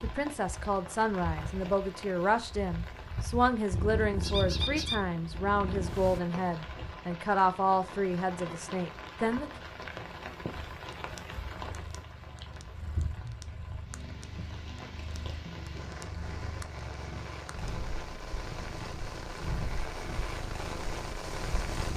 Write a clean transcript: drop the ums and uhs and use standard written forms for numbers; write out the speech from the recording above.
The princess called sunrise, and the bogatyr rushed in, swung his glittering sword 3 times round his golden head, and cut off all 3 heads of the snake. Then